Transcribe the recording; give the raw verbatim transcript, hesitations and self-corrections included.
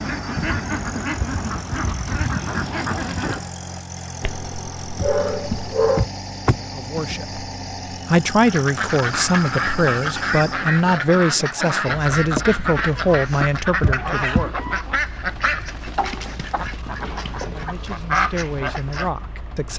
of worship. I try to record some of the prayers, but am not very successful as it is difficult to hold my interpreter to the work. Niches and stairways in the rock.